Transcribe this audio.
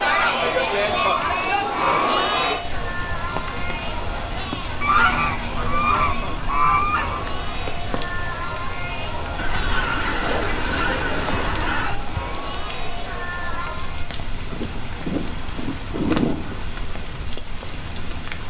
(no speech)